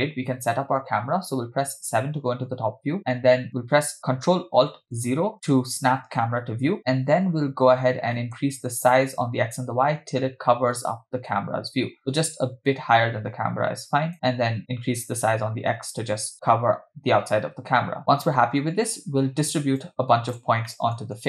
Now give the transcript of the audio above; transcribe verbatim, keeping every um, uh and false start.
we can set up our camera. So we'll press seven to go into the top view, and then we'll press Control Alt zero to snap camera to view, and then we'll go ahead and increase the size on the X and the Y till it covers up the camera's view. So just a bit higher than the camera is fine, and then increase the size on the X to just cover the outside of the camera. Once we're happy with this, we'll distribute a bunch of points onto the face.